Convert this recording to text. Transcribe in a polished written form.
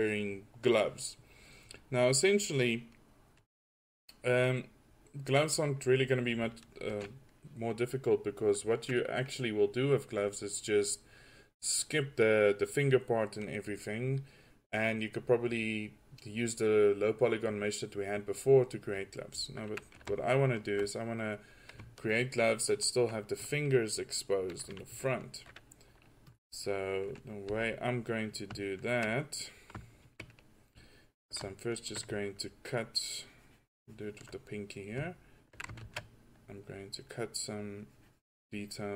wearing gloves. Now, essentially, gloves aren't really going to be much more difficult, because what you actually will do with gloves is just skip the finger part and everything, and you could probably use the low polygon mesh that we had before to create gloves. Now, but what I want to do is I want to create gloves that still have the fingers exposed in the front. So the way I'm going to do that, so I'm first just going to cut, do it with the pinky here. I'm going to cut some detail